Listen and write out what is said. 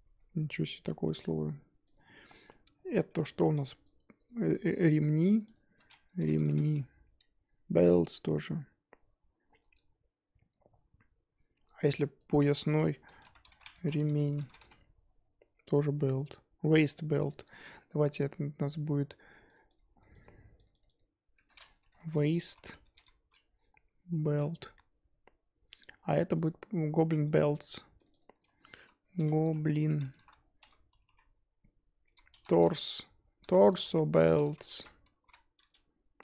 Ничего себе, такое слово. Это что у нас? Ремни. Ремни. Belts тоже. А если поясной ремень? Тоже belt. Waist belt. Давайте это у нас будет waist belt. А это будет goblin belts. Goblin torso belts.